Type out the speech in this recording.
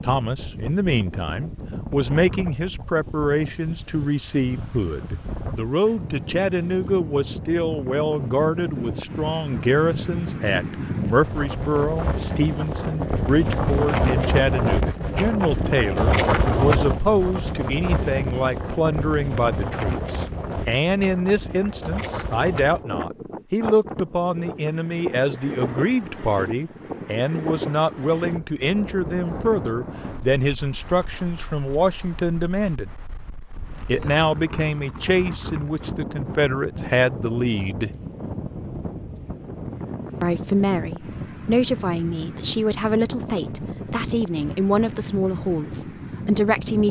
Thomas, in the meantime, was making his preparations to receive Hood. The road to Chattanooga was still well guarded with strong garrisons at Murfreesboro, Stevenson, Bridgeport, and Chattanooga. General Taylor was opposed to anything like plundering by the troops, and in this instance, I doubt not, he looked upon the enemy as the aggrieved party and was not willing to injure them further than his instructions from Washington demanded. It now became a chase in which the Confederates had the lead. Wrote from Mary, notifying me that she would have a little fete that evening in one of the smaller halls, and directing me